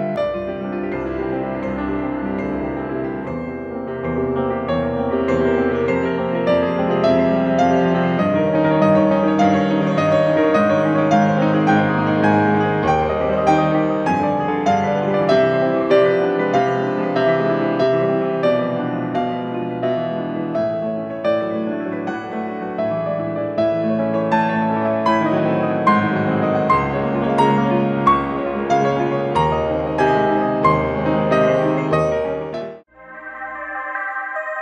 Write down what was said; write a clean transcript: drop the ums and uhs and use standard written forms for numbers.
(no speech)